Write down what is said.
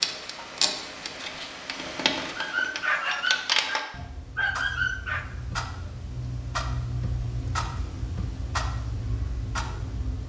(no speech)